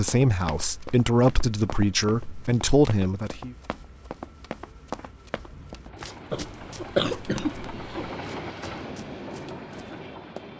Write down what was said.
the same house, interrupted the preacher and told him that he...